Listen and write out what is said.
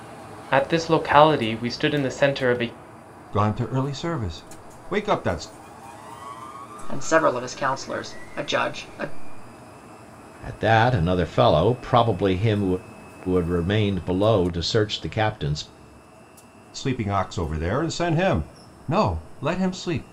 At this locality, we stood in the center of a... Gone to early service. Wake up, that's... And several of his counselors, a judge, At that, another fellow, probably him who had remained below to search the captain's... Sleeping ox over there, and send him. No, let him sleep.